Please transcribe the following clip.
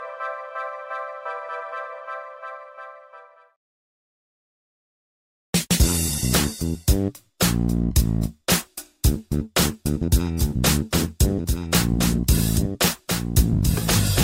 (no speech)